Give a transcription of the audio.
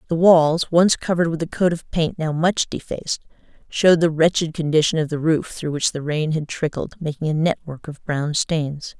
The walls, once covered with a coat of paint now much defaced, showed the wretched condition of the roof through which the rain had trickled, making a network of brown stains.